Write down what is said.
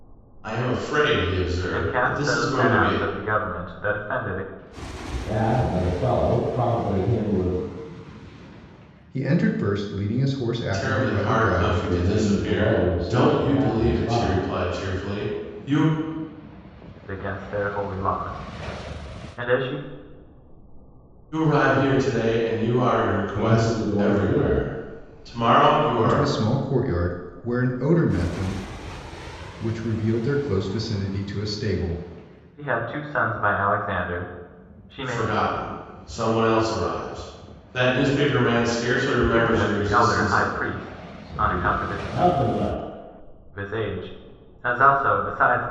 I am afraid he observed. The cat does denounce of the government that offended it. Yeah, a fellow, probably him with. He entered first, leading his horse after him. Terribly hard country to disappear. Don't you believe it, she replied cheerfully. You... against their holy law. And is she? You arrive here today, and you are in request everywhere. Tomorrow you are... into a small courtyard, where an odor met them, which revealed their close vicinity to a stable. He had 2 sons by Alexander. She may... forgotten. Someone else arrives. That newspaper man scarcely remembers your existence. Elder high priest, on account of his age, as also, besides